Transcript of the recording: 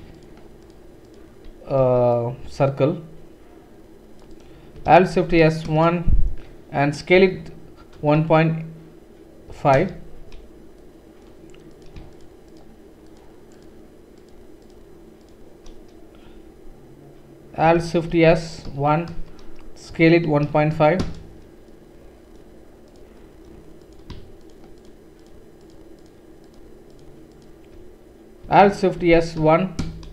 circle. Alt Shift S1 and scale it 1.5. Alt Shift S1, scale it 1.5. Alt Shift S1,